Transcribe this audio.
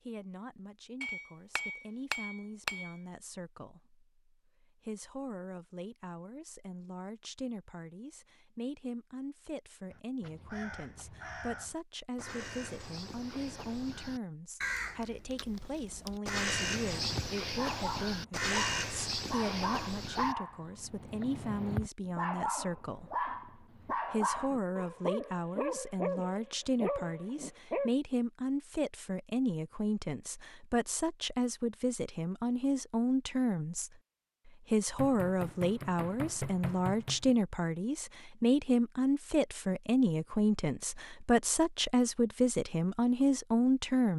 He had not much intercourse with any families beyond that circle. His horror of late hours and large dinner parties made him unfit for any acquaintance, but such as would visit him on his own terms. Had it taken place only once a year, it would have been a grievance. He had not much intercourse with any families beyond that circle. His horror of late hours and large dinner parties made him unfit for any acquaintance, but such as would visit him on his own terms. His horror of late hours and large dinner parties made him unfit for any acquaintance, but such as would visit him on his own terms.